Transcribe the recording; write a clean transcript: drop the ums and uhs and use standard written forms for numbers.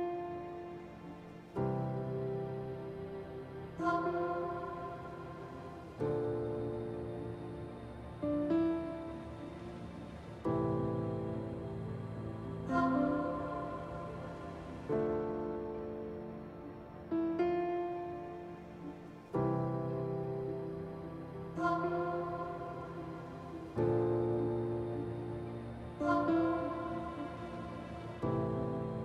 (no speech)